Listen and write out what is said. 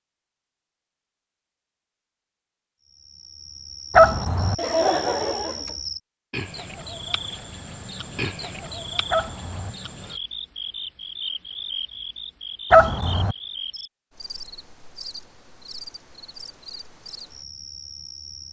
(no speech)